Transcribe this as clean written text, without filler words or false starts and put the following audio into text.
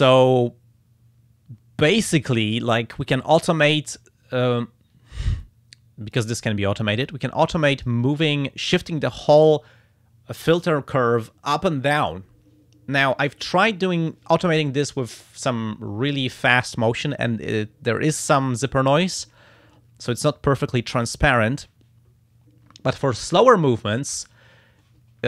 So basically, like, we can automate, because this can be automated, we can automate shifting the whole filter curve up and down. Now, I've tried automating this with some really fast motion, and there is some zipper noise, so it's not perfectly transparent. But for slower movements,